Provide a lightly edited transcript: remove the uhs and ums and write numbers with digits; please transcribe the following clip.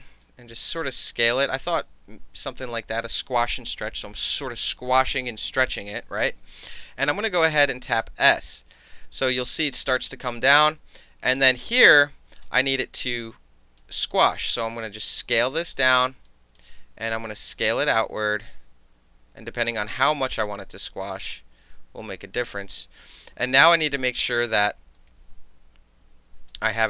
and just sort of scale it. I thought something like that, a squash and stretch, so I'm sort of squashing and stretching it, right? And I'm going to go ahead and tap S. So you'll see it starts to come down, and then here I need it to squash. So I'm going to just scale this down, and I'm going to scale it outward, and depending on how much I want it to squash will make a difference. And now I need to make sure that I have